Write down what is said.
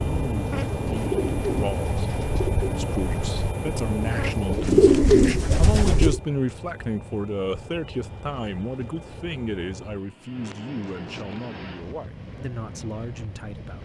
Sports. That's our national constitution. I've only just been reflecting for the 30th time what a good thing it is I refused you and shall not be your wife. The knot's large and tight about